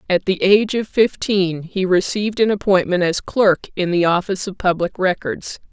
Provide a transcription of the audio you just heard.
At the age of 15, he received an appointment as clerk in the Office of Public Records.